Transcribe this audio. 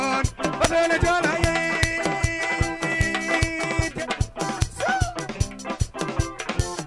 (no speech)